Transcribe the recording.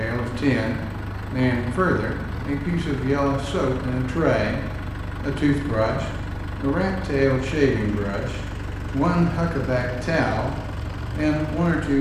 of tin, and further, a piece of yellow soap in a tray, a toothbrush, a rat-tailed shaving brush, one huckaback towel, and 1 or 2